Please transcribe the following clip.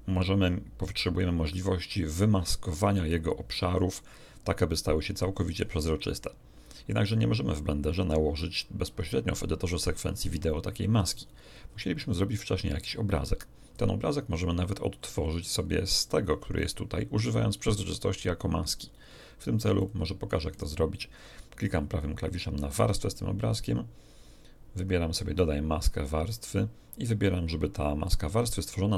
potrzebujemy możliwości wymaskowania jego obszarów, tak aby stały się całkowicie przezroczyste. Jednakże nie możemy w Blenderze nałożyć bezpośrednio w edytorze sekwencji wideo takiej maski. Musielibyśmy zrobić wcześniej jakiś obrazek. Ten obrazek możemy nawet odtworzyć sobie z tego, który jest tutaj, używając przezroczystości jako maski. W tym celu może pokażę, jak to zrobić. Klikam prawym klawiszem na warstwę z tym obrazkiem, wybieram sobie dodaj maskę warstwy i wybieram, żeby ta maska warstwy stworzona